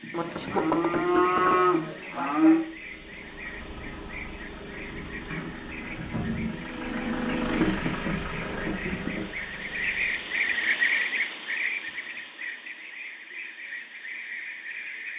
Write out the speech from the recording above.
(no speech)